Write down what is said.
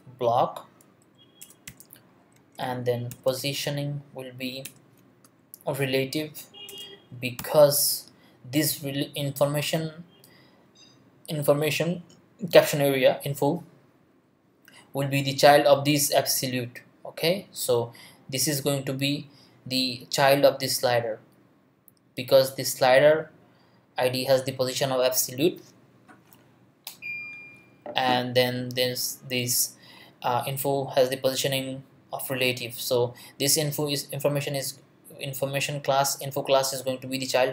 block, and then positioning will be relative, because this information caption area info will be the child of this absolute. Okay, so this is going to be the child of this slider, because this slider ID has the position of absolute, and then this info has the positioning of relative. So this information class is going to be the child